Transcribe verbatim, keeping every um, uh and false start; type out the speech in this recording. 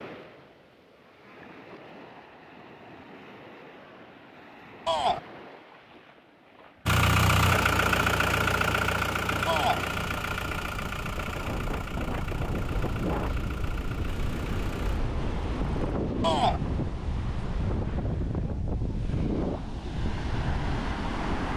Oh! Oh! Oh!